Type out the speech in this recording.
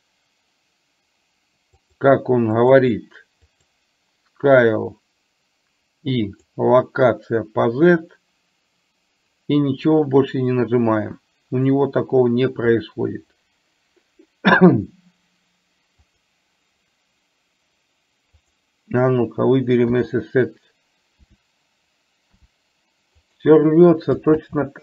как он говорит, Kyle и локация по Z, и ничего больше не нажимаем. У него такого не происходит. А ну-ка, выберем SSZ. Все рвется точно